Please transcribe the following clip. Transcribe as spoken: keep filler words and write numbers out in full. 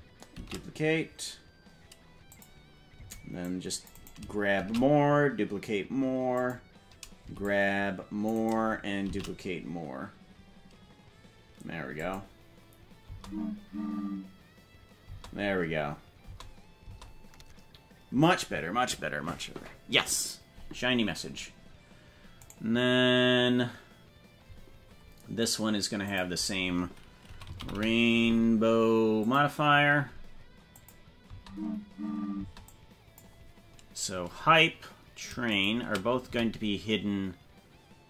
Duplicate. And then just grab more, duplicate more, grab more, and duplicate more. There we go. There we go. Much better, much better, much better. Yes! Shiny message. And then this one is going to have the same rainbow modifier. So hype, train are both going to be hidden